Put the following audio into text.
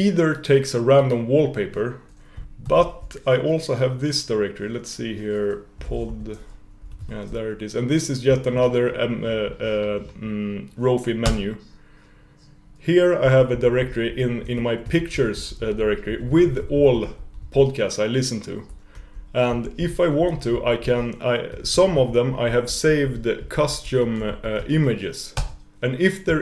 either takes a random wallpaper, but I also have this directory. Let's see here, pod. Yeah, there it is. And this is yet another Rofi menu. Here I have a directory in my pictures directory with all podcasts I listen to. And if I want to, some of them I have saved custom images. And if there